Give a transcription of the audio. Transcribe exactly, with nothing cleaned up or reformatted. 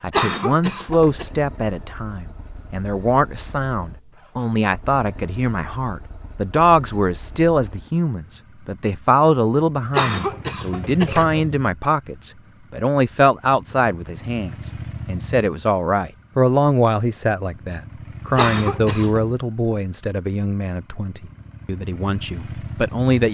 I took one slow step at a time, and there warn't a sound, only I thought I could hear my heart. The dogs were as still as the humans, but they followed a little behind me, so he didn't pry into my pockets, but only felt outside with his hands, and said it was all right. For a long while he sat like that, crying as though he were a little boy instead of a young man of twenty. That he wants you, but only that